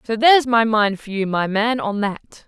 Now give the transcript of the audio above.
So there's my mind for you, my man, on that.